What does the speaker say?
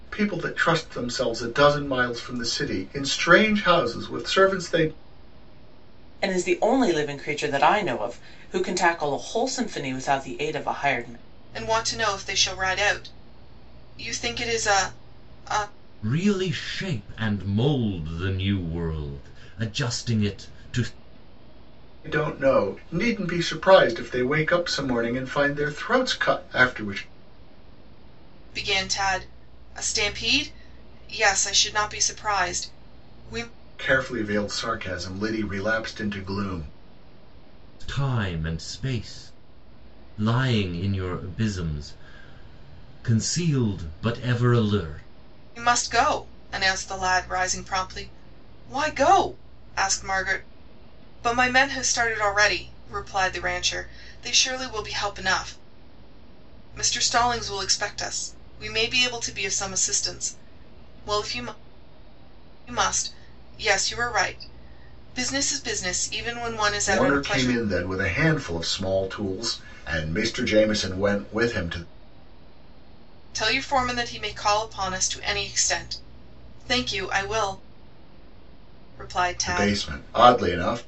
people that trust themselves 12 miles from the city, in strange houses with servants they... And is the only living creature that I know of who can tackle a whole symphony without the aid of a hired man. And want to know if they shall ride out. You think it is a... Really shape and mold the new world, adjusting it to... I don't know. Needn't be surprised if they wake up some morning and find their throats cut, after which... Began Tad. A stampede? Yes, I should not be surprised. We... Carefully veiled sarcasm, Liddy relapsed into gloom. Time and space, lying in your abysms, concealed but ever alert. We must go, announced the lad, rising promptly. Why go? asked Margaret. But my men have started already, replied the rancher. They surely will be help enough. Mr. Stallings will expect us. We may be able to be of some assistance. Well, if you must. Yes, you are right. Business is business, even when one is at Warner came in then with a handful of small tools, and Mr. Jameson went with him to... Tell your foreman that he may call upon us to any extent. Thank you, I will, replied Tad. The basement. Oddly enough,